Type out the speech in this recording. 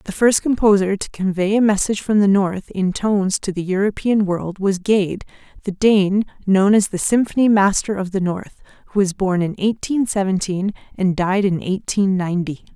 The first composer to convey a message from the north in tones to the European world was Gade, the Dane known as the Symphony Master of the North, who was born in 1817 and died in 1890.